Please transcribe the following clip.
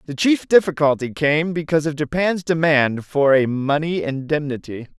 The chief difficulty came because of Japan's demand for a money indemnity.